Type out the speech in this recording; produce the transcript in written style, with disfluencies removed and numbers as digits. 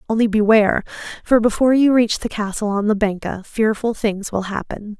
Only beware, for before you reach the castle on the Banka, fearful things will happen.